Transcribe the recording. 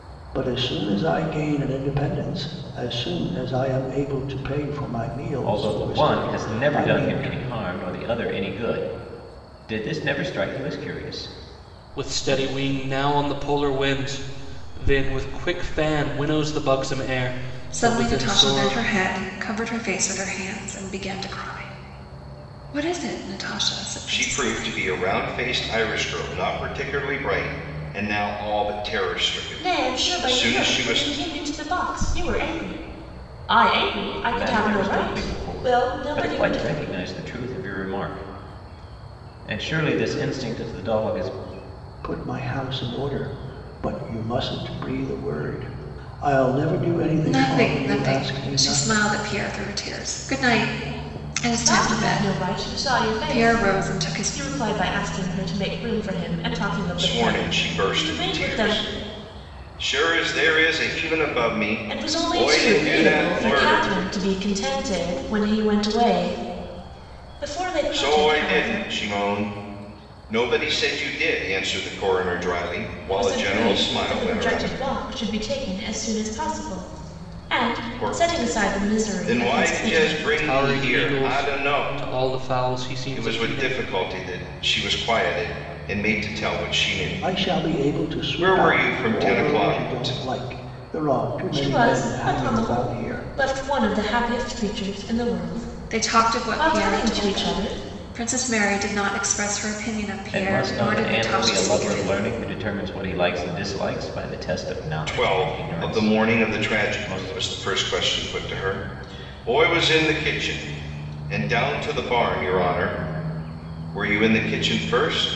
But as soon as I gain an independence, as soon as I am able to pay for my meals... Although the one has never done him any harm, nor the other any good, did this never strike you as curious? With steady wing now on the polar wind, Vin with quick fan winnows the buxom air. Suddenly Natasha bent her head, covered her face with her hands, and began to cry. What is it, Natasha? She proved to be a round-faced Irish girl, not particularly bright, and now all but terror-stricken. Nay, I'm sure by your she came into the box. You were angry. Angry? I could have no right. Well, nobody would recognize the truth of your remark. And surely this instinct of the dog is... Put my house in order, but you mustn't breathe a word. I'll never do anything. Nothing. She smiled at Pierre through her tears. Good night. It was time for bed. No right. She saw your face. Pierre rose and took his... He replied by asking her to make room for him and talking of the This morning she burst into tears. Sure as there is a human above me, it was only too reasonable for Catherine to be contented when he went away. Before they So I didn't, she moaned. Nobody said you did, answered the coroner dryly, while a general smile went around. The projected walk should be taken as soon as possible. And, setting aside the misery... Then why did you just bring me here? I don't know. To all the fowls he seemed It was with difficulty that she was quieted and made to tell what she knew. I shall be able to sweep Where were you from 10 o'clock? There are too many men hanging about here. Left one of the happiest creatures in the world. They talked of what Pierre had to each other. Princess Mary did not express her opinion of Pierre, nor did Natasha speak of him. Learning who determines what he likes and dislikes by the test of knowledge. 12 of the morning of the tragedy was the first question put to her. Boy was in the kitchen, and down to the barn, Your Honor. Were you in the kitchen first?